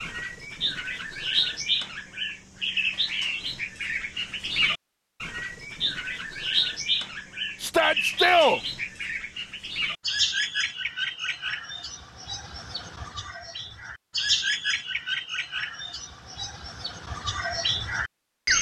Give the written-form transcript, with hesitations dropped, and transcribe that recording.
Stand still!